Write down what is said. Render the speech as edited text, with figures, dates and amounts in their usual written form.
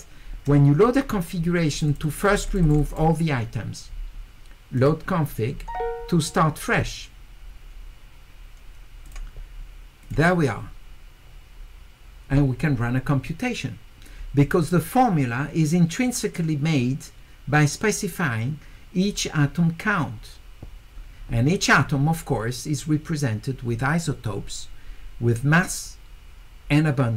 when you load a configuration to first remove all the items. Load config to start fresh. There we are. And we can run a computation, because the formula is intrinsically made by specifying each atom count. And each atom, of course, is represented with isotopes, with mass and abundance.